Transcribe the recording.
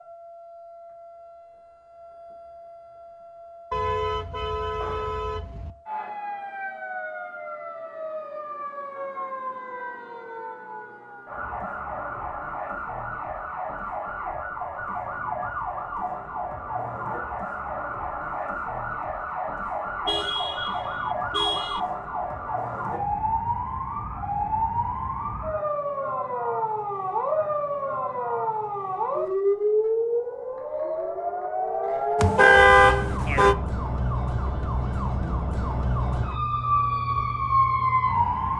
(no speech)